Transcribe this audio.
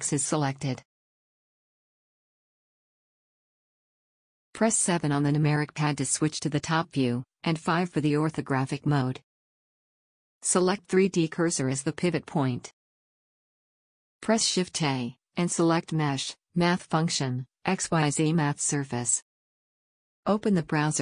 X is selected. Press 7 on the numeric pad to switch to the top view, and 5 for the orthographic mode. Select 3D cursor as the pivot point. Press Shift-A, and select Mesh, Math Function, XYZ Math Surface. Open the browser.